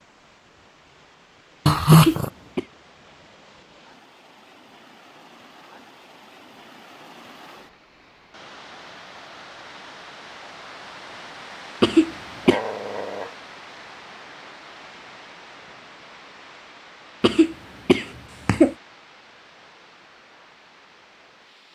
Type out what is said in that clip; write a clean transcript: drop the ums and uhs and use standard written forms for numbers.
(no speech)